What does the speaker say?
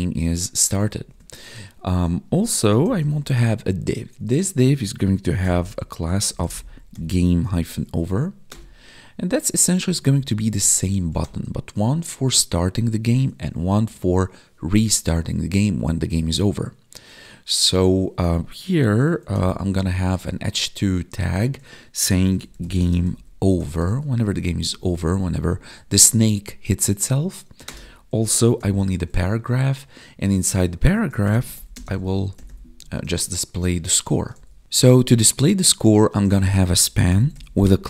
is started. Also, I want to have a div. This div is going to have a class of game-over, and that's essentially going to be the same button, but one for starting the game and one for restarting the game when the game is over. So here I'm gonna have an h2 tag saying game over whenever the game is over, whenever the snake hits itself. Also, I will need a paragraph, and inside the paragraph I will just display the score. So to display the score, I'm gonna have a span with a